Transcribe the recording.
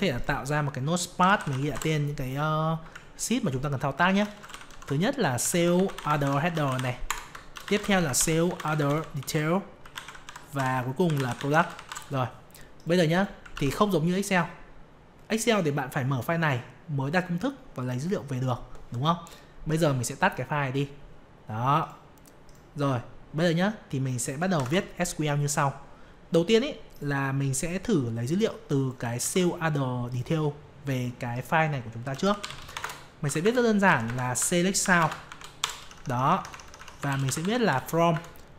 thể là tạo ra một cái notepad, mình ghi lại tên những cái sheet mà chúng ta cần thao tác nhé. Thứ nhất là sale order header này, tiếp theo là sale order detail và cuối cùng là product. Rồi, bây giờ nhá, thì không giống như Excel. Excel thì bạn phải mở file này mới đặt công thức và lấy dữ liệu về được, đúng không? Bây giờ mình sẽ tắt cái file này đi. Đó. Rồi, bây giờ nhá, thì mình sẽ bắt đầu viết SQL như sau. Đầu tiên ấy là mình sẽ thử lấy dữ liệu từ cái sale order detail về cái file này của chúng ta trước. Mình sẽ viết rất đơn giản là select sao. Đó. Và mình sẽ viết là from.